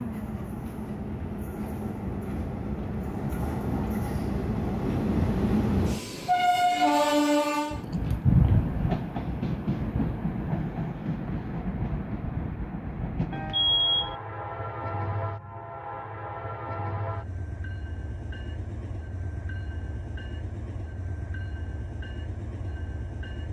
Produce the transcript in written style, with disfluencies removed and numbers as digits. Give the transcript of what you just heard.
(no speech)